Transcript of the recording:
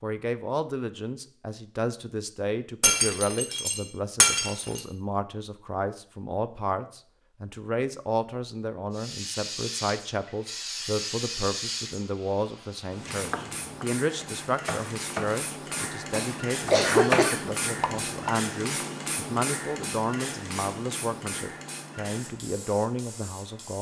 For he gave all diligence, as he does to this day, to procure relics of the blessed apostles and martyrs of Christ from all parts, and to raise altars in their honor in separate side chapels built for the purpose within the walls of the same church. He enriched the structure of his church, which is dedicated in the honor of the blessed apostle Andrew, with manifold adornments and marvelous workmanship, praying to the adorning of the house of God.